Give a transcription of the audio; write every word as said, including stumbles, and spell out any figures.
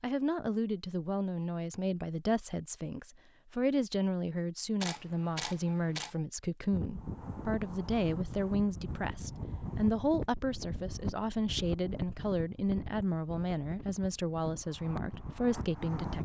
I have not alluded to the well-known noise made by the death's head sphinx, for it is generally heard soon after the moth has emerged from its cocoon, part of the day with their wings depressed, and the whole upper surface is often shaded and coloured in an admirable manner, as Mr. Wallace has remarked, for escaping detection.